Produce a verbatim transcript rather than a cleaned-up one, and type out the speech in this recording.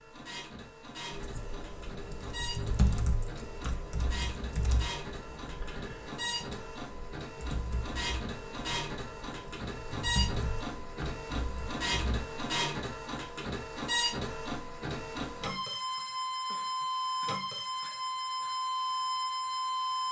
(no speech)